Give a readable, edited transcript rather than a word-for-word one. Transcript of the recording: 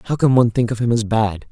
How can one think of him as bad?